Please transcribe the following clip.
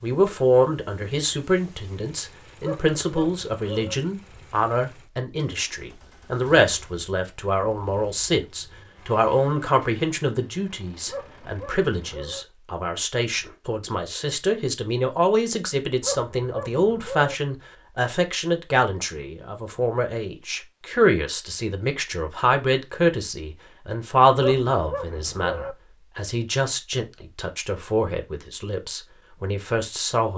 We were formed under his superintendence in principles of religion, honor, and industry; and the rest was left to our own moral sense, to our own comprehension of the duties and privileges of our station. Towards my sister, his demeanor always exhibited something of the old fashioned, affectionate gallantry of a former age. Curious to see the mixture of high bred courtesy and fatherly love in his manner, as he just gently touched her forehead with his lips, when he first saw her.